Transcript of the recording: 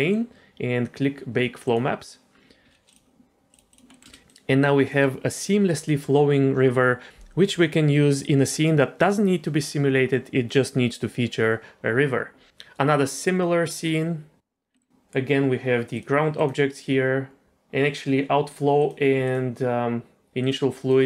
and click Bake Flow Maps. And now we have a seamlessly flowing river, which we can use in a scene that doesn't need to be simulated, it just needs to feature a river. Another similar scene, again we have the ground objects here, and actually outflow and initial fluid